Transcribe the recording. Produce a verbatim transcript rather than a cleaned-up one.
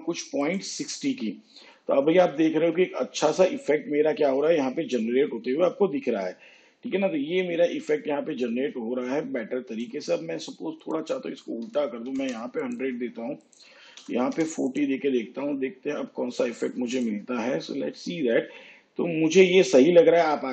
कुछ point sixty की। तो अब भैया आप देख रहे हो कि एक अच्छा सा इफेक्ट मेरा क्या हो रहा है यहाँ पे जनरेट होते हुए आपको दिख रहा है, ठीक है ना। तो ये मेरा इफेक्ट यहाँ पे जनरेट हो रहा है बेटर तरीके से। अब मैं सपोज थोड़ा चाहता हूँ इसको उल्टा कर दूं, मैं यहाँ पे हंड्रेड देता हूँ, यहाँ पे फोर्टी देके देखता हूँ, देखते हैं अब कौन सा इफेक्ट मुझे मिलता है। So let's see that. तो मुझे ये सही लग रहा है, आप